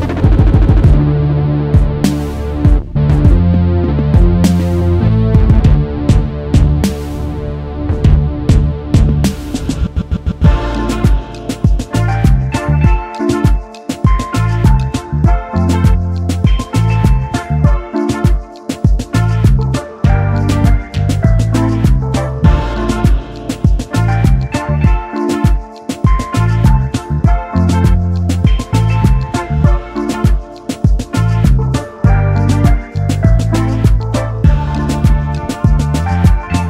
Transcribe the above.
(no speech)